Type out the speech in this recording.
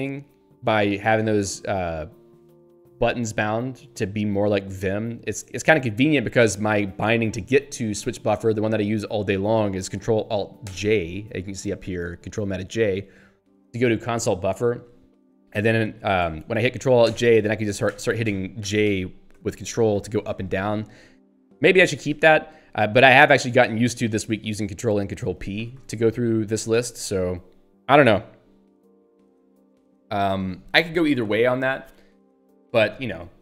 by having those buttons bound to be more like Vim. It's kind of convenient because my binding to get to switch buffer, the one that I use all day long, is Control-Alt-J. You can see up here, Control-Meta-J, to go to console buffer. And then when I hit Control-Alt-J, then I can just start hitting J with Control to go up and down. Maybe I should keep that, but I have actually gotten used to this week using Control and Control-P to go through this list, so I don't know. I could go either way on that. But, you know,